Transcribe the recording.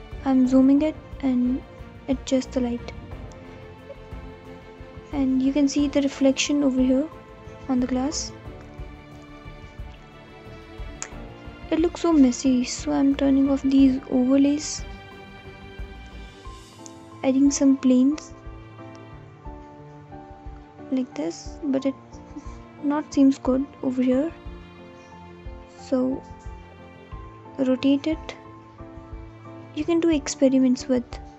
I'm zooming it and adjust the light, and you can see the reflection over here on the glass. It looks so messy, so I'm turning off these overlays, adding some planes like this, but it not seems good over here, so rotate it. You can do experiments with